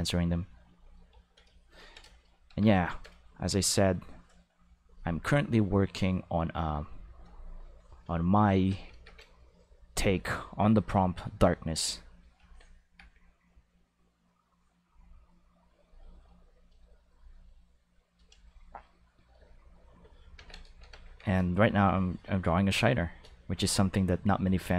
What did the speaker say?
answering them. And yeah, as I said, I'm currently working on my take on the prompt darkness. And right now I'm drawing a shiner, which is something that not many fans